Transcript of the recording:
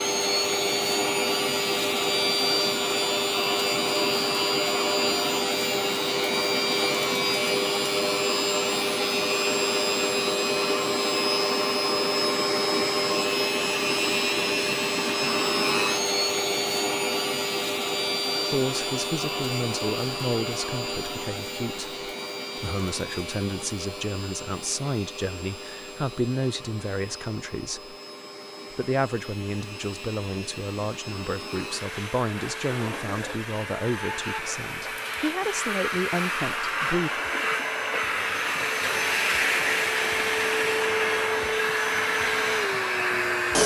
His physical, mental and moral discomfort became acute. The homosexual tendencies of Germans outside Germany have been noted in various countries, but the average when the individuals belonging to a large number of groups are combined is generally found to be rather over 2%. He had a slightly unkempt, brief